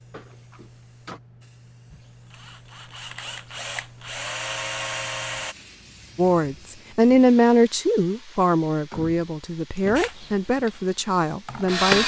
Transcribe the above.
Wards, and in a manner too far more agreeable to the parent and better for the child than by